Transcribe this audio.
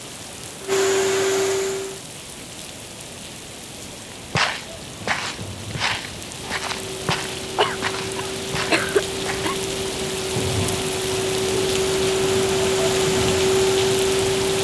(no speech)